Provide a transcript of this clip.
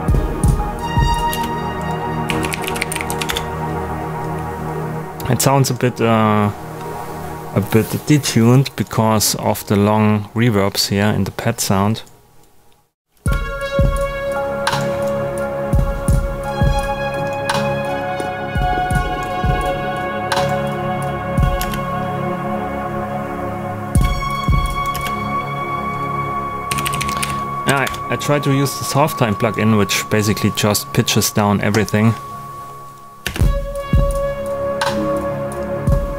It sounds a bit detuned because of the long reverbs here in the pad sound. I tried to use the Softime plugin, which basically just pitches down everything.